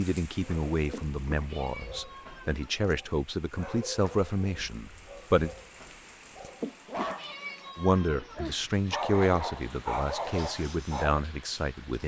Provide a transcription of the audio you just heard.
in keeping away from the memoirs, and he cherished hopes of a complete self-reformation, but it wonder and the strange curiosity that the last case he had written down had excited within